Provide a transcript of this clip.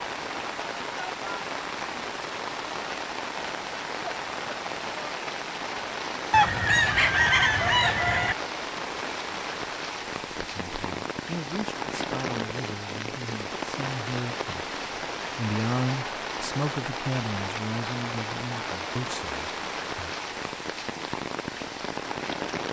They reached the Spiral River when he had seen her approach, and beyond, the smoke of the cabin was rising above the wonderful hillside.